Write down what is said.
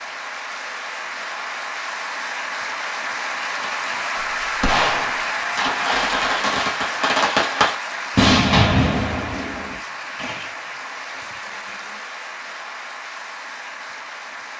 (no speech)